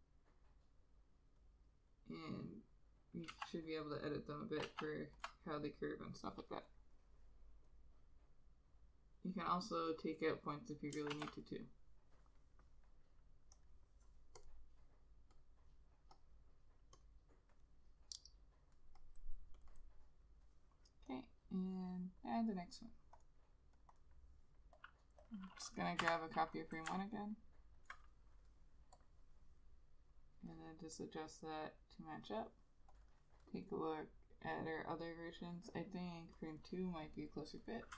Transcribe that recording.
And you should be able to edit them a bit for how they curve and stuff like that. You can also take out points if you really need to too. Okay, and add the next one. I'm just gonna grab a copy of frame 1 again. And then just adjust that to match up. Take a look at our other versions. I think frame 2 might be a closer fit.